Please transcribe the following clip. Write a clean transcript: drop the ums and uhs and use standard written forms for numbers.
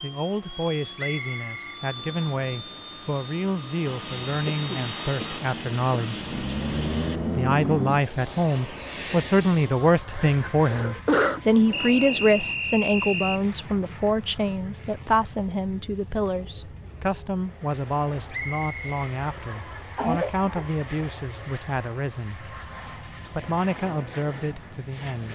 The old boyish laziness had given way to a real zeal for learning and thirst after knowledge. The idle life at home was certainly the worst thing for him. Then he freed his wrists and ankle bones from the 4 chains that fastened him to the pillars. Custom was abolished not long after, on account of the abuses which had arisen. But Monica observed it to the end.